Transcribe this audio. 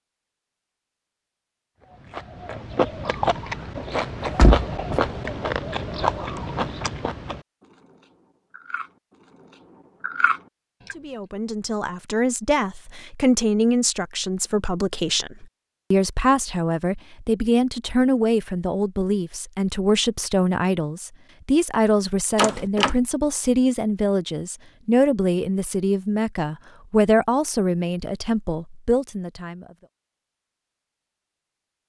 To be opened until after his death, containing instructions for publication. Years passed, however, they began to turn away from the old beliefs and to worship stone idols. These idols were set up in their principal cities and villages, notably in the city of Mecca, where there also remained a temple built in the time of the